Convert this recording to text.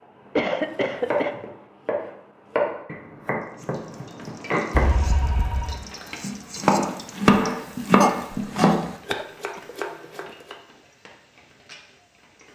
(no speech)